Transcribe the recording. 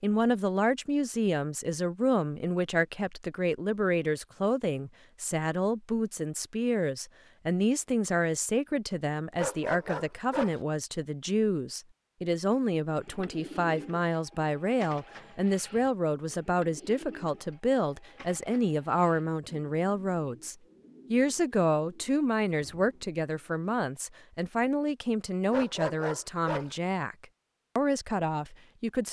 In one of the large museums is a room in which are kept the great liberators' clothing, saddle, boots, and spears, and these things are as sacred to them as the Ark of the Covenant was to the Jews. It is only about 25 miles by rail, and this railroad was about as difficult to build as any of our mountain railroads. Years ago, 2 miners worked together for months and finally came to know each other as Tom and Jack. Power is cut off. You could